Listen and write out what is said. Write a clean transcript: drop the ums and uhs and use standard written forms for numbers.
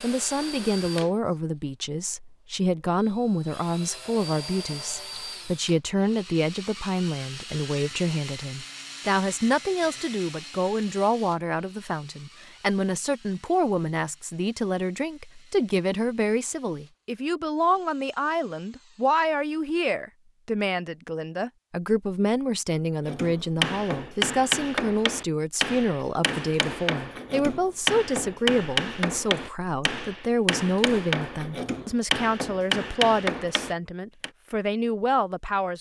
When the sun began to lower over the beaches, she had gone home with her arms full of Arbutus, but she had turned at the edge of the pine land and waved her hand at him. "Thou hast nothing else to do but go and draw water out of the fountain, and when a certain poor woman asks thee to let her drink, to give it her very civilly." "If you belong on the island, why are you here?" demanded Glinda. A group of men were standing on the bridge in the hollow, discussing Colonel Stuart's funeral of the day before. They were both so disagreeable and so proud that there was no living with them. Ozma's counselors applauded this sentiment, for they knew well the powers